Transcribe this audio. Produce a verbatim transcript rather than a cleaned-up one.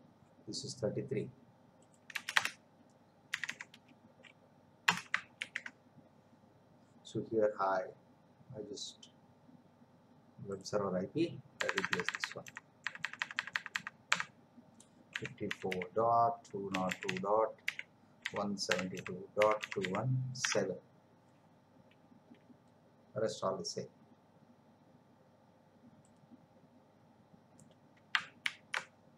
This is thirty-three. So here I, I just web server I P, I replace this one. fifty-four dot two oh two dot one seventy-two dot two seventeen. Rest all the same.